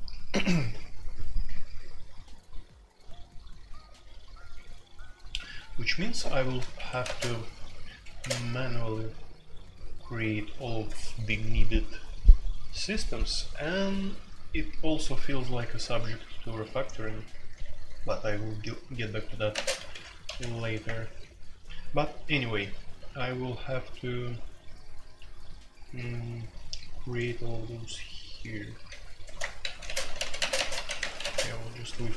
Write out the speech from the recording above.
Which means I will have to manually create all of the needed systems, and it also feels like a subject to refactoring, but I will get back to that later. But anyway, I will have to create all those here. Okay, I will just leave